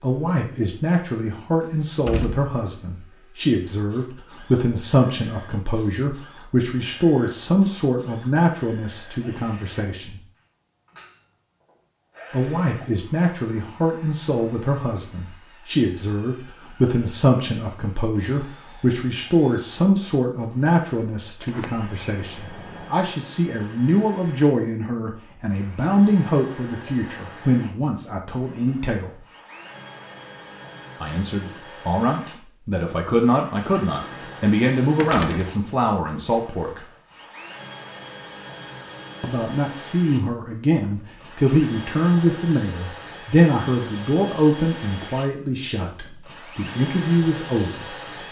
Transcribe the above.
A wife is naturally heart and soul with her husband, she observed, with an assumption of composure, which restored some sort of naturalness to the conversation. A wife is naturally heart and soul with her husband, she observed, with an assumption of composure, which restored some sort of naturalness to the conversation. I should see a renewal of joy in her and a bounding hope for the future when once I told any tale. I answered, all right, that if I could not, I could not, and began to move around to get some flour and salt pork. About not seeing her again till he returned with the mail. Then I heard the door open and quietly shut. The interview was over.